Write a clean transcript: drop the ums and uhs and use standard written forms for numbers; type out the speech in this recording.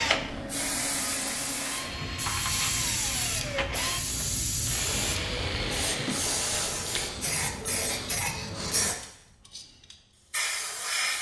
(no speech)